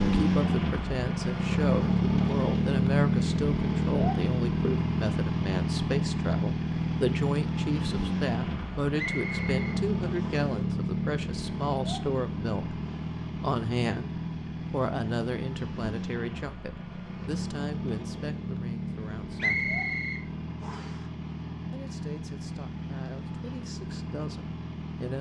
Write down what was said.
keep up the pretense and show to the world that America still controlled the only proven method of manned space travel, the Joint Chiefs of Staff voted to expend 200 gallons of the precious small store of milk on hand for another interplanetary junket, this time to inspect the rings around Saturn. The United States had stockpiled 26 dozen